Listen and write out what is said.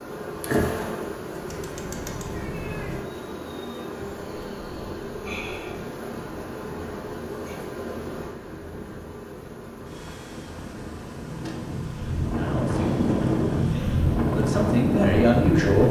Something very unusual.